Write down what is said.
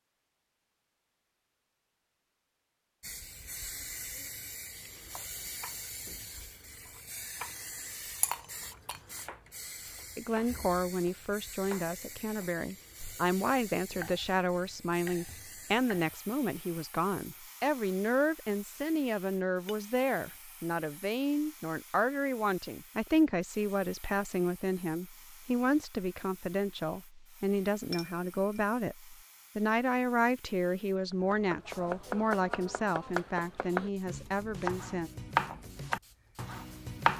Glen Core when he first joined us at Canterbury. I'm wise, answered the shadower, smiling, and the next moment he was gone. Every nerve and sinew of a nerve was there, not a vein nor an artery wanting. I think I see what is passing within him. He wants to be confidential, and he doesn't know how to go about it. The night I arrived here, he was more natural, more like himself, in fact, than he has ever been since.